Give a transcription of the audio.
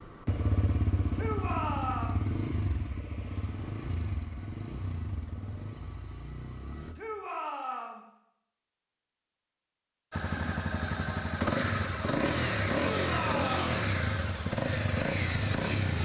(no speech)